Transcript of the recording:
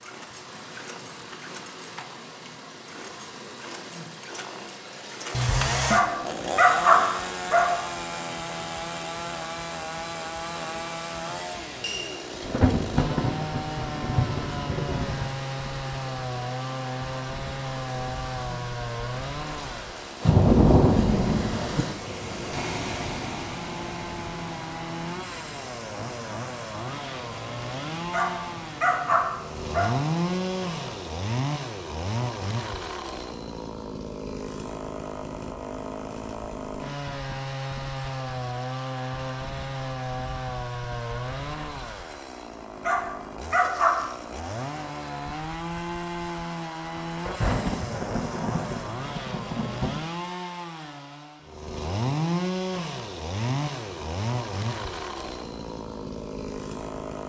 (no speech)